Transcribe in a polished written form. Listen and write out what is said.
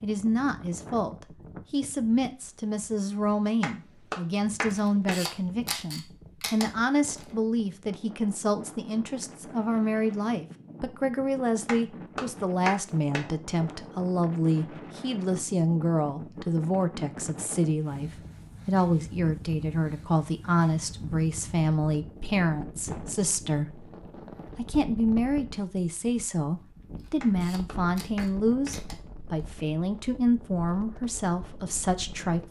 It is not his fault. He submits to Mrs. Romaine against his own better conviction, and the honest belief that he consults the interests of our married life. But Gregory Leslie was the last man to tempt a lovely, heedless young girl to the vortex of city life. It always irritated her to call the honest Brace family parents sister. "I can't be married till they say so." Did Madame Fontaine lose by failing to inform herself of such trifling